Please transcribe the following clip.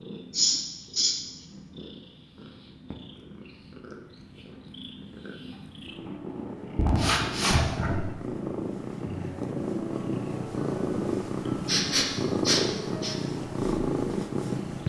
(no speech)